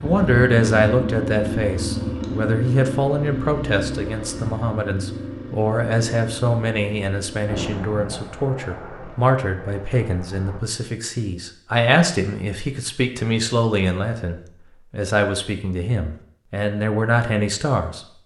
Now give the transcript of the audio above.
I wondered as I looked at that face whether he had fallen in protest against the Mohammedans, or, as have so many in a Spanish endurance of torture, martyred by pagans in the Pacific seas. I asked him if he could speak to me slowly in Latin, as I was speaking to him, and there were not any stars.